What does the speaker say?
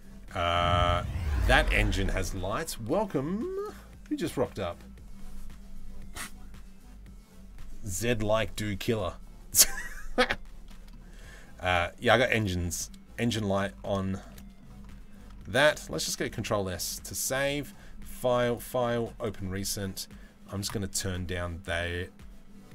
That engine has lights. Welcome. Who just rocked up? Z-like do killer. Yeah, I got engine light on that. Let's just go Control S to save. File, open recent. I'm just going to turn down